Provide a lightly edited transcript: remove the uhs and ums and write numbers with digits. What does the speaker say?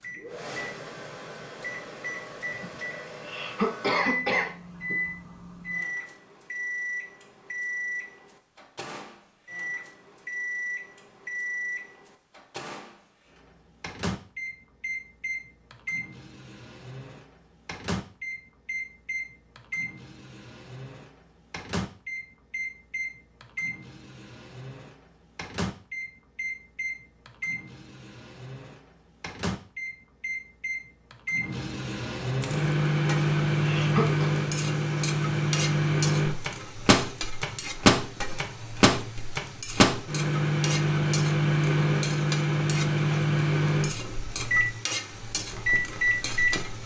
(no speech)